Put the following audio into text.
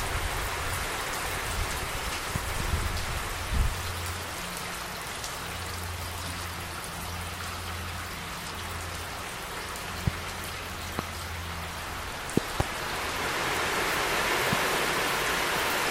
(no speech)